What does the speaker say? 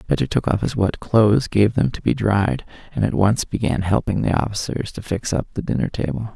Pedro took off his wet clothes, gave them to be dried, and at once began helping the officers to fix up the dinner table.